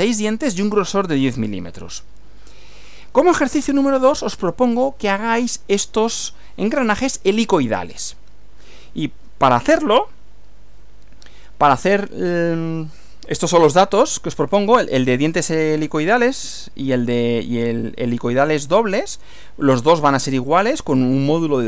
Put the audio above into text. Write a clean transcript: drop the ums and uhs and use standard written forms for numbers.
6 dientes y un grosor de 10 milímetros. Como ejercicio número 2 os propongo que hagáis estos engranajes helicoidales. Y para hacerlo, estos son los datos que os propongo, el de dientes helicoidales y el helicoidales dobles. Los dos van a ser iguales, con un módulo de